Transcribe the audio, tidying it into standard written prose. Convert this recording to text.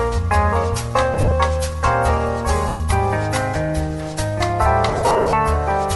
(no speech)